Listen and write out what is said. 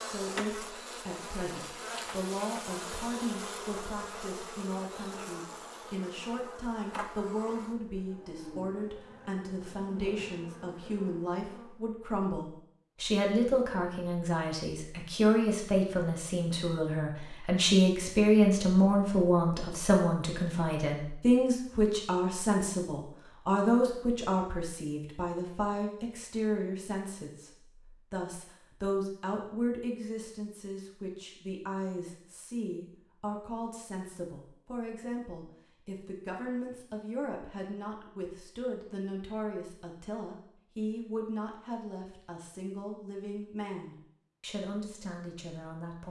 So if, at present, the law of parties were practiced in all countries, in a short time the world would be disordered and the foundations of human life would crumble. She had little carking anxieties, a curious faithfulness seemed to rule her, and she experienced a mournful want of someone to confide in. Things which are sensible are those which are perceived by the 5 exterior senses. Thus, those outward existences which the eyes see are called sensible. For example, if the governments of Europe had not withstood the notorious Attila, he would not have left a single living man. We should understand each other on that point.